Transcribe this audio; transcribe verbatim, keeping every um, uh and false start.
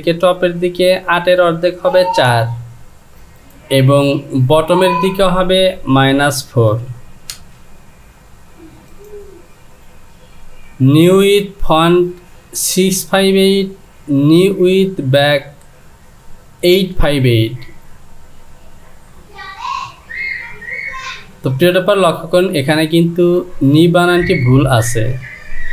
के टॉपर दिके आटेर अर्धेक होबे चार एबं बटमेर दिके होबे minus four. New with font six five eight, new with back at five eight. तो प्रिय टॉपर लक्ष्य करुन एखाने किन्तु नी बानानटी भूल आछे।